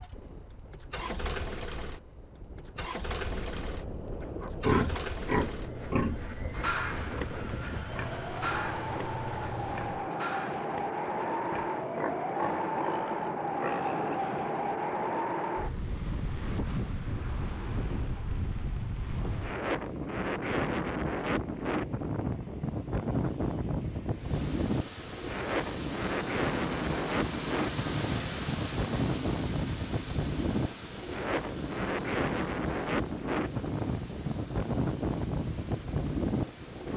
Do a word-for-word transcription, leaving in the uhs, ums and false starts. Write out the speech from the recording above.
(no speech)